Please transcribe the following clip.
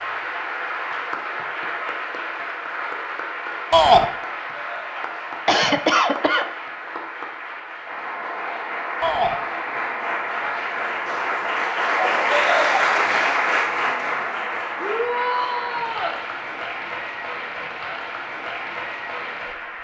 (no speech)